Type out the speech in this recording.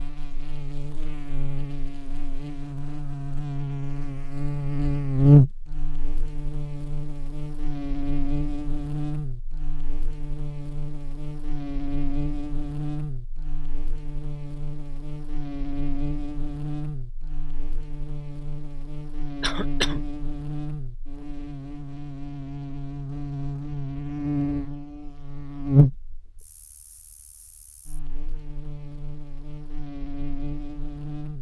(no speech)